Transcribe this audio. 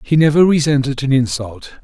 He never resented an insult,